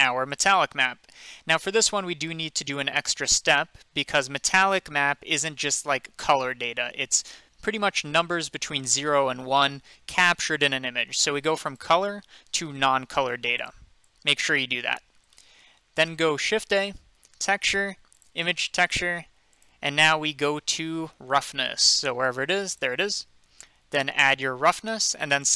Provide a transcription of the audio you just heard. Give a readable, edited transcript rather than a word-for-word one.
our metallic map. Now for this one we do need to do an extra step because metallic map isn't just like color data, it's pretty much numbers between 0 and 1 captured in an image. So we go from color to non-color data. Make sure you do that. Then go Shift-A, Texture, Image Texture, and now we go to Roughness. So wherever it is, there it is. Then add your roughness, and then